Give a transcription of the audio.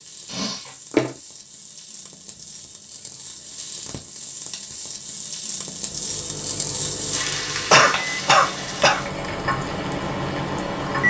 (no speech)